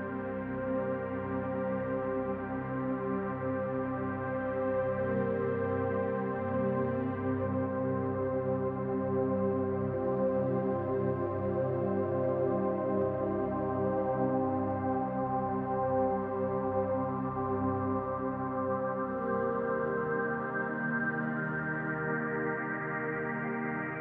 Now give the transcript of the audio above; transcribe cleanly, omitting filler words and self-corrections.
(no speech)